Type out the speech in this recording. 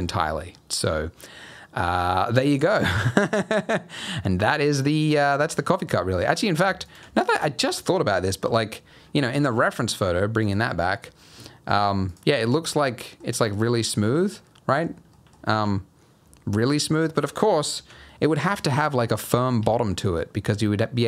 entirely. So there you go. And that is that's the coffee cup, really. Actually, in fact, now that I just thought about this, but like, you know, in the reference photo, bringing that back, yeah, it looks like it's like really smooth, right? Really smooth, but of course it would have to have like a firm bottom to it because you would be